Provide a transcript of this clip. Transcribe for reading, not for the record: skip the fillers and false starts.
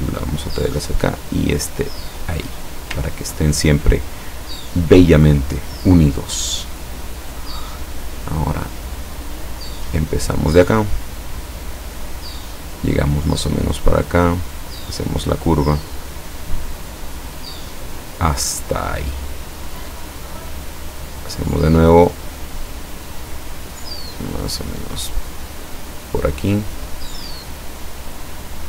La vamos a traerlas acá y ahí, para que estén siempre bellamente unidos. Ahora empezamos de acá, llegamos más o menos para acá, hacemos la curva hasta ahí, hacemos de nuevo más o menos por aquí,